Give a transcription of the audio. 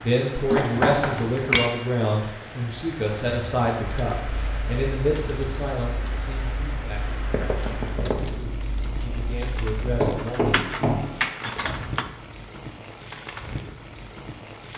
Then, pouring the rest of the liquor on the ground, Umsuka set aside the cup, and in the midst of the silence that seemed deep after the ground, he began to address the multitude.